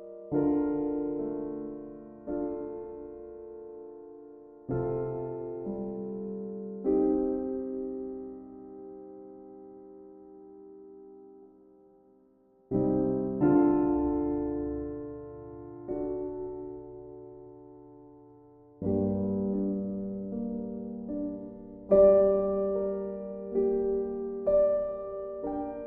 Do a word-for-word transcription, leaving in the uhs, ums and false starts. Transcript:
(no speech)